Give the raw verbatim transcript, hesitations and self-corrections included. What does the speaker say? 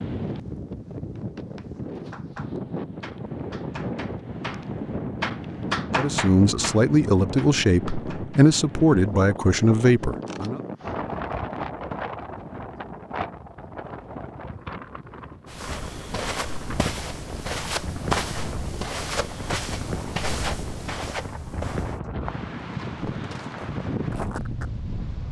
It assumes a slightly elliptical shape and is supported by a cushion of vapor.